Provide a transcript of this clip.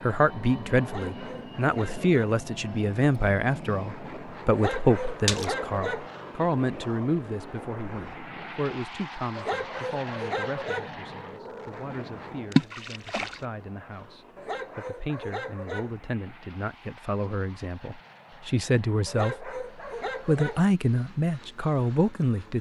Her heart beat dreadfully, not with fear lest it should be a vampire after all, but with hope that it was Carl. Carl meant to remove this before he went, for it was too comical to fall in with the rest of the series. The waters of fear had begun to subside in the house, but the painter and his old attendant did not yet follow her example. She said to herself, "Whether I cannot match Carl Wolkenlicht